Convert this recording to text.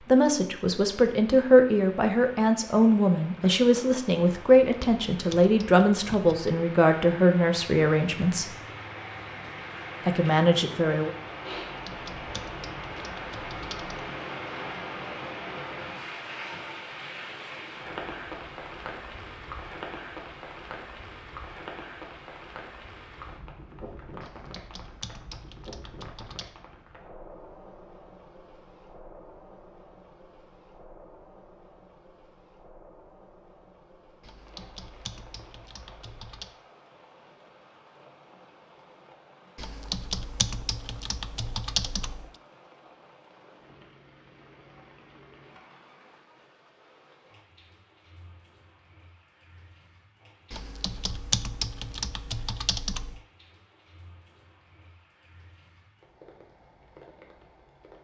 The message was whispered into her ear by her aunt's own woman, as she was listening with great attention to Lady Drummond's troubles in regard to her nursery arrangements. "I can manage it very well."